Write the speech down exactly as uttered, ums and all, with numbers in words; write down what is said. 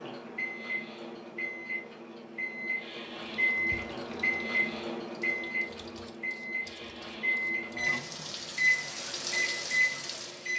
(no speech)